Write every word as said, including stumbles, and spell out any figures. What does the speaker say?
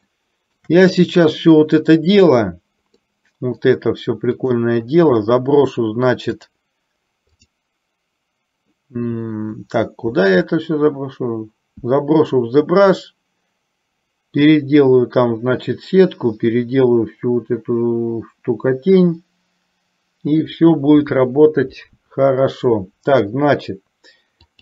Я сейчас все вот это дело, вот это все прикольное дело заброшу, значит, так, куда я это все заброшу? Заброшу в ZBrush, переделаю там, значит, сетку, переделаю всю вот эту штукотень, и все будет работать хорошо. Так, значит,